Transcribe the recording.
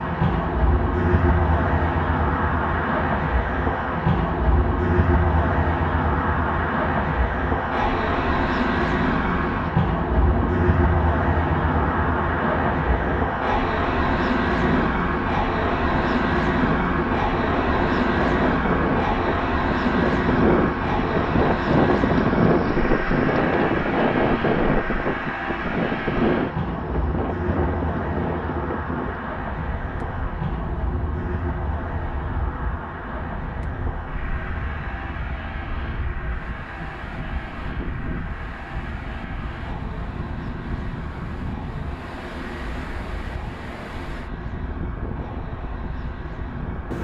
(no speech)